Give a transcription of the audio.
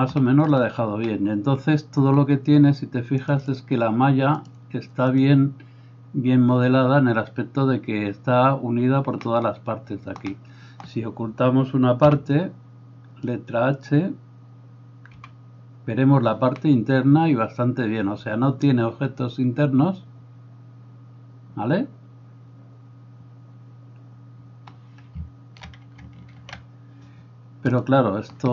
más o menos la ha dejado bien. Entonces todo lo que tiene, si te fijas, es que la malla está bien modelada en el aspecto de que está unida por todas las partes de aquí. Si ocultamos una parte, letra H, veremos la parte interna y bastante bien, o sea, no tiene objetos internos, ¿vale? Pero claro, esto